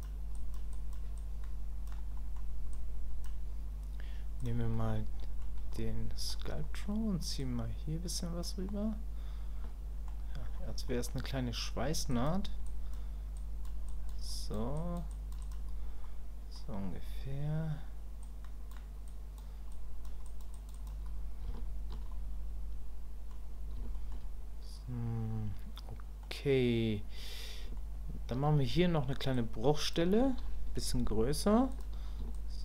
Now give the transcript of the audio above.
Nehmen wir mal den Sculptor und ziehen mal hier ein bisschen was rüber. Ja, als wäre es eine kleine Schweißnaht. So. So ungefähr. Okay. Dann machen wir hier noch eine kleine Bruchstelle. Bisschen größer.